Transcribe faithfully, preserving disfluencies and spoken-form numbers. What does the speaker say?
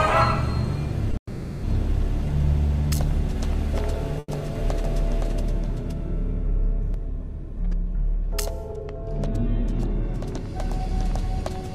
(no speech)